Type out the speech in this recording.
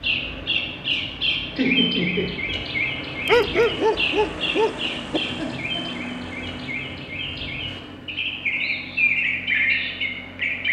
(no speech)